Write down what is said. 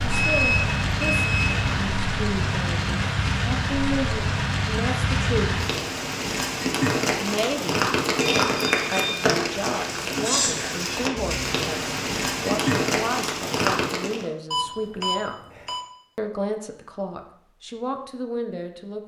That's the truth. Maybe I could do a job walking from 2 horses, watching the flies come out the windows and sweeping out. Her glance at the clock. She walked to the window to look